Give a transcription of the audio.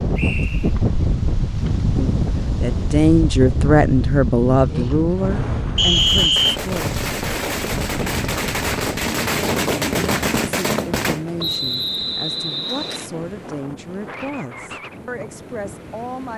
that danger threatened her beloved ruler and Princess Flora. Information as to what sort of danger it was. Express all my